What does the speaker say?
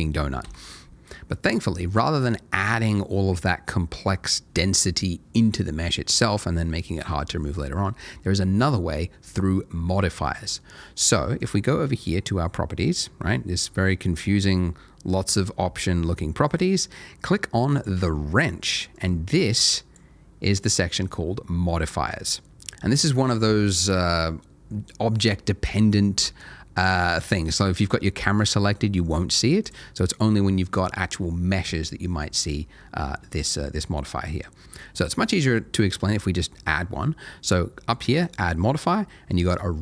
donut. But thankfully, rather than adding all of that complex density into the mesh itself and then making it hard to remove later on, there is another way through modifiers. So if we go over here to our properties, right, this very confusing, lots of option looking properties, click on the wrench, and this is the section called modifiers. And this is one of those object dependent things. So if you've got your camera selected, you won't see it. So it's only when you've got actual meshes that you might see this modifier here. So it's much easier to explain if we just add one. So up here, add modifier, and you got a